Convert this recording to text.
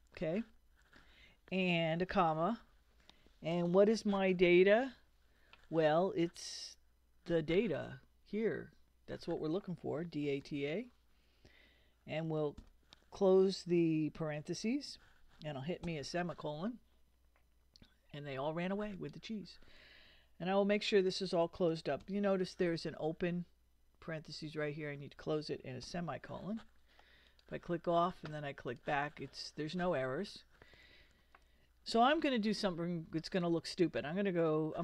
okay, and a comma. And what is my data? Well, it's the data here. That's what we're looking for, DATA. And we'll close the parentheses, and I'll hit me a semicolon. And they all ran away with the cheese. And I will make sure this is all closed up. You notice there's an open parentheses right here. I need to close it in a semicolon. If I click off and then I click back, there's no errors. So I'm going to do something that's going to look stupid. I'm going to